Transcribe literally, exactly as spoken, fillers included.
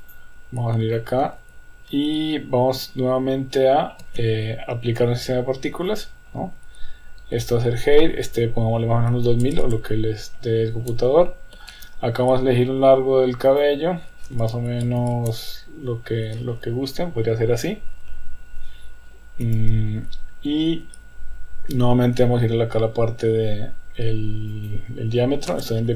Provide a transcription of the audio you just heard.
Vamos a venir acá y vamos nuevamente a eh, aplicar un sistema de partículas, ¿no? Esto va a ser height, este pongámosle más o menos dos mil o lo que les dé el computador. Acá vamos a elegir un largo del cabello, más o menos lo que, lo que gusten, podría ser así. Mm, y nuevamente vamos a ir acá a la parte de el, el diámetro, esto es